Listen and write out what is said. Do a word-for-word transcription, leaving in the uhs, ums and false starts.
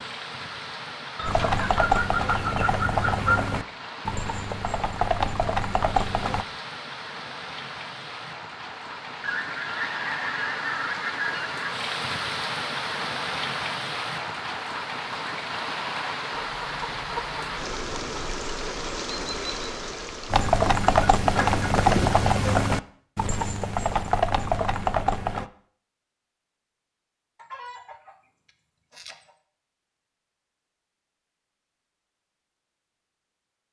(no speech)